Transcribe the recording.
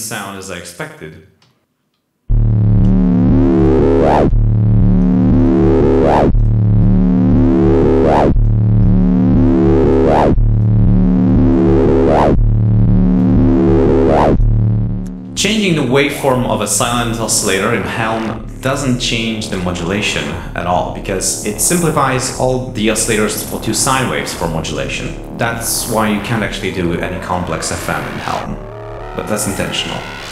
sound as I expected. Changing the waveform of a silent oscillator in Helm doesn't change the modulation at all, because it simplifies all the oscillators to sine waves for modulation. That's why you can't actually do any complex FM in Helm, but that's intentional.